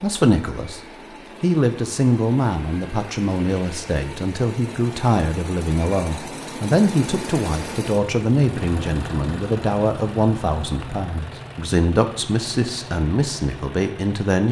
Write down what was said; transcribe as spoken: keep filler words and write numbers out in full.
As for Nicholas, he lived a single man on the patrimonial estate until he grew tired of living alone, and then he took to wife the daughter of a neighbouring gentleman with a dower of one thousand pounds, which inducts Missus and Miss Nickleby into their new